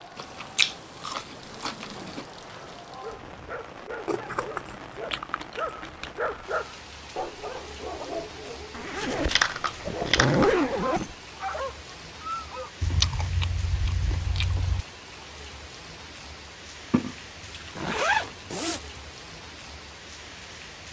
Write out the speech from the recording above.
(no speech)